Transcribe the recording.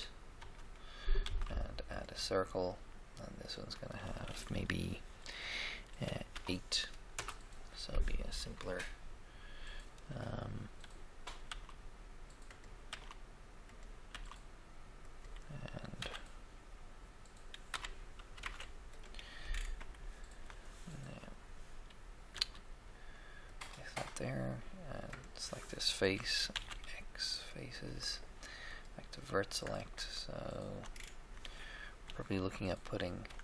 and add a circle, and this one's going to have maybe 8, so it'll be a simpler there, and select this face, X faces, back to vert select, so we're probably looking at putting